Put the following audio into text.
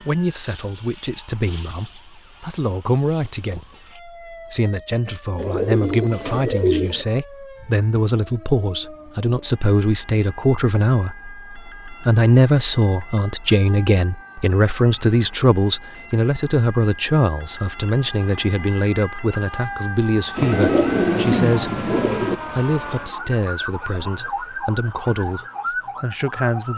When you've settled which it's to be, ma'am, that'll all come right again. Seeing that gentlefolk like them have given up fighting, as you say." Then there was a little pause. I do not suppose we stayed a quarter of an hour, and I never saw Aunt Jane again. In reference to these troubles, in a letter to her brother Charles, after mentioning that she had been laid up with an attack of bilious fever, she says, "I live upstairs for the present, and am coddled," and shook hands with